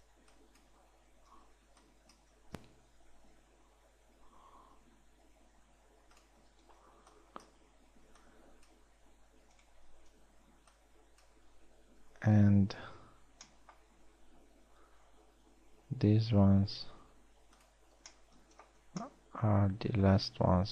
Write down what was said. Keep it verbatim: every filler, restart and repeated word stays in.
And these ones are the last ones.